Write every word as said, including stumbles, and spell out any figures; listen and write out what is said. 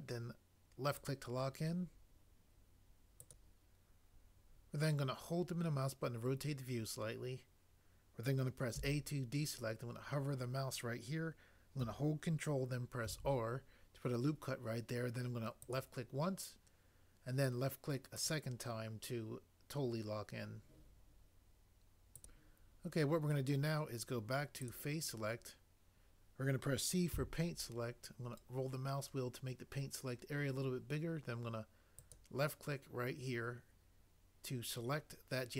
then left click to lock in. We're then going to hold the middle mouse button to rotate the view slightly. We're then going to press A to deselect. I'm going to hover the mouse right here. I'm going to hold Control, then press R to put a loop cut right there. Then I'm going to left click once, and then left click a second time to totally lock in. Okay, what we're going to do now is go back to Face Select. We're going to press C for Paint Select. I'm going to roll the mouse wheel to make the Paint Select area a little bit bigger. Then I'm going to left click right here to select that geometry.